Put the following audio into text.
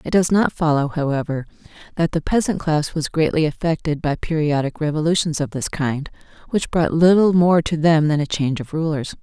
It does not follow, however, that the peasant class was greatly affected by periodic revolutions of this kind, which brought little more to them than a change of rulers.